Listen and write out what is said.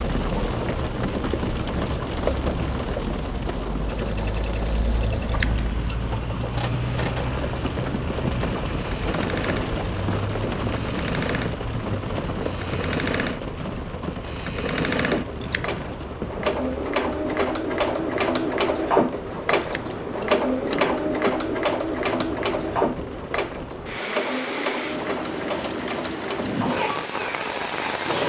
(no speech)